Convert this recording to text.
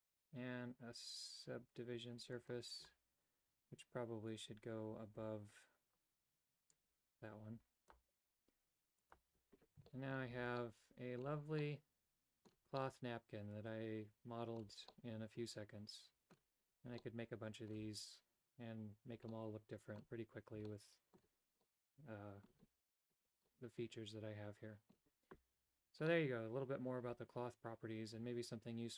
and a subdivision surface, which probably should go above that one. And now I have a lovely cloth napkin that I modeled in a few seconds. And I could make a bunch of these and make them all look different pretty quickly with the features that I have here. So there you go, a little bit more about the cloth properties and maybe something useful